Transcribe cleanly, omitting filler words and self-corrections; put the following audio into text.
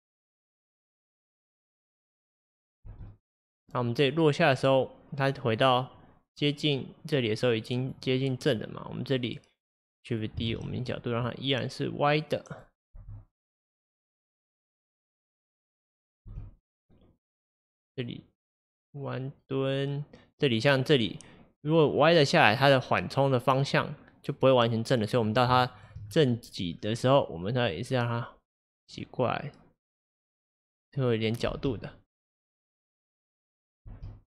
那我们这里落下的时候，它回到接近这里的时候，已经接近正的嘛。我们这里 Shift D， 我们角度让它依然是歪的。这里弯蹲，这里像这里，如果歪了下来，它的缓冲的方向就不会完全正的，所以我们到它正极的时候，我们它也是让它挤过来，会有一点角度的。